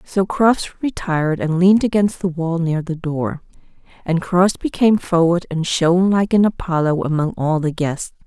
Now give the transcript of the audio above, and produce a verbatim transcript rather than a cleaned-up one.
So Crofts retired and leaned against the wall near the door, and Crofts became forward and shone like an Apollo among all the guests.